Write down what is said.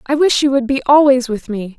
I wish you would be always with me.